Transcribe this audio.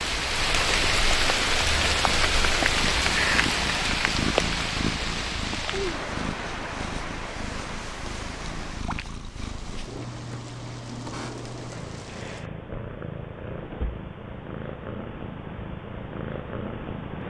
(no speech)